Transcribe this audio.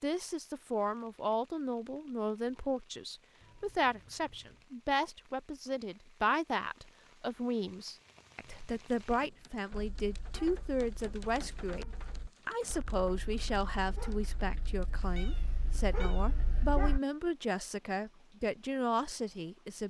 This is the form of all the noble northern porches, without exception, best represented by that of Weems. That the Bright family did 2/3 of the rescuing. I suppose we shall have to respect your claim, said Noah, but remember, Jessica, that generosity is a